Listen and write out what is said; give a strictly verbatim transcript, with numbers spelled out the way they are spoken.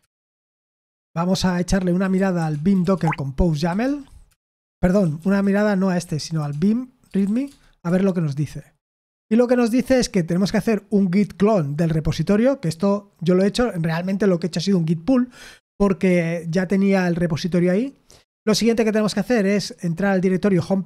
Vamos a echarle una mirada al Vim Docker Compose YAML. Perdón, una mirada no a este, sino al Vim README, a ver lo que nos dice. Y lo que nos dice es que tenemos que hacer un git clone del repositorio, que esto yo lo he hecho, realmente lo que he hecho ha sido un git pull, porque ya tenía el repositorio ahí. Lo siguiente que tenemos que hacer es entrar al directorio home